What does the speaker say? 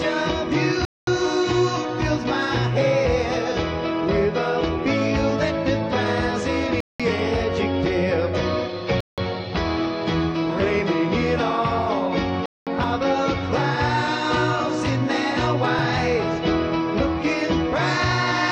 (no speech)